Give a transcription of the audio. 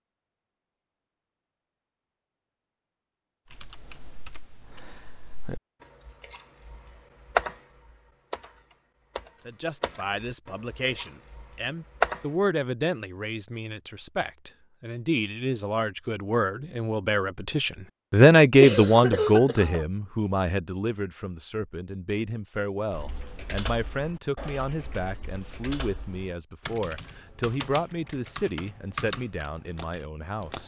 To justify this publication, The word evidently raised me in its respect, and indeed it is a large good word, and will bear repetition. Then I gave the wand of gold to him, whom I had delivered from the serpent, and bade him farewell. And my friend took me on his back, and flew with me as before, till he brought me to the city, and set me down in my own house.